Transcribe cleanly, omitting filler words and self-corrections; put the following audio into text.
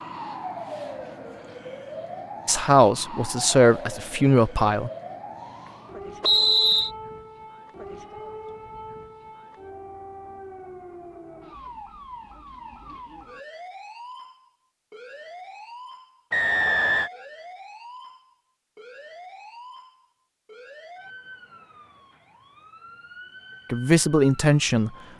His house was to serve as a funeral pile. The visible intention